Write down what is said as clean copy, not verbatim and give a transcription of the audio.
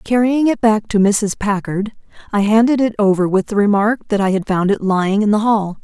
Carrying it back to Mrs. Packard, I handed it over with the remark that I had found it lying in the hall.